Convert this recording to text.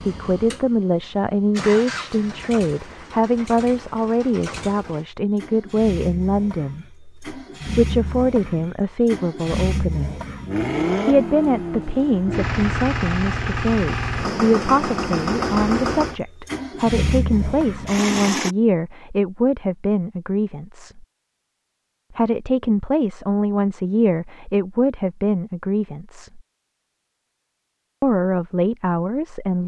He quitted the militia and engaged in trade, having brothers already established in a good way in London, which afforded him a favourable opening. He had been at the pains of consulting Mr. Fay, the apothecary, on the subject. Had it taken place only once a year, it would have been a grievance. Had it taken place only once a year, it would have been a grievance. Horror of late hours and